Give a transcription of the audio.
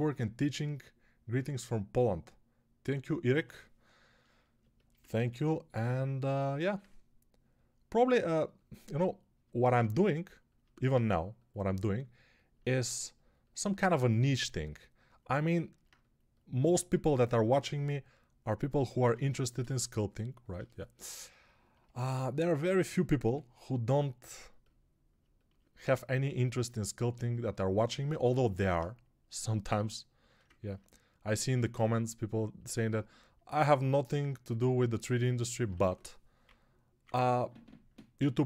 work and teaching. Greetings from Poland. Thank you, Irek. Thank you. And yeah, probably, you know, what I'm doing, even now, what I'm doing is some kind of a niche thing. I mean, most people that are watching me are people who are interested in sculpting, right? Yeah. There are very few people who don't have any interest in sculpting that are watching me, although there are sometimes. Yeah, I see in the comments people saying that I have nothing to do with the 3D industry, but YouTube